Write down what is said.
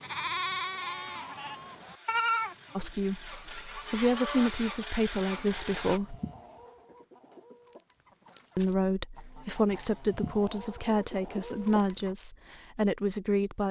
Ask you, have you ever seen a piece of paper like this before? In the road, if one accepted the quarters of caretakers and managers, and it was agreed by